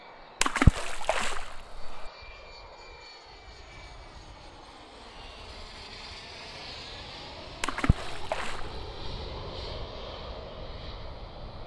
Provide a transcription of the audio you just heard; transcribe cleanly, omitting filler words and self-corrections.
(no speech)